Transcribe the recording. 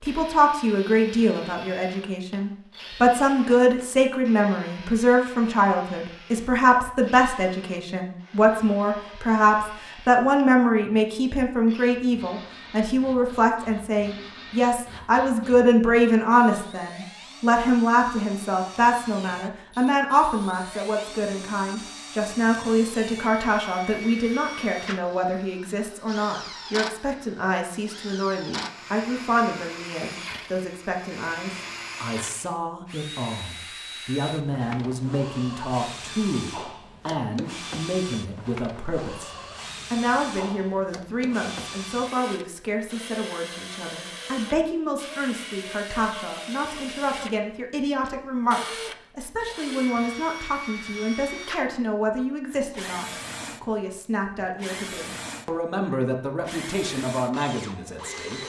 People talk to you a great deal about your education, but some good, sacred memory preserved from childhood is perhaps the best education. What's more, perhaps, that one memory may keep him from great evil, and he will reflect and say, "Yes, I was good and brave and honest then." Let him laugh to himself, that's no matter. A man often laughs at what's good and kind. Just now Kolya said to Kartashov that we did not care to know whether he exists or not. Your expectant eyes ceased to annoy me. I grew fond of them in the end, those expectant eyes. I saw it all. The other man was making talk too, and making it with a purpose. And now I've been here more than 3 months, and so far we've scarcely said a word to each other. I beg you most earnestly, Kartashov, not to interrupt again with your idiotic remarks, especially when one is not talking to you and doesn't care to know whether you exist or not. Kolya snapped out irritably. Remember that the reputation of our magazine is at stake.